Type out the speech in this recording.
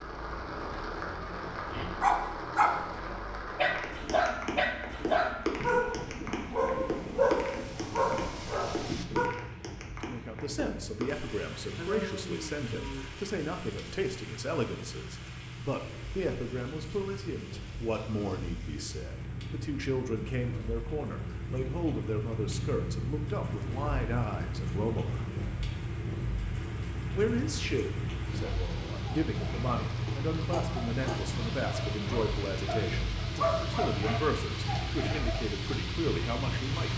Make out the sense of the epigram so graciously sent him, to say nothing of tasting its elegances. But the epigram was full at hint. What more need be said? The two children came from their corner, laid hold of their mother's skirts, and looked up with wide eyes at Romola. "Where is she?" said Romola, giving him the money, and unclasping the necklace from the basket in joyful agitation, its futility in verses, which indicated pretty clearly how much he might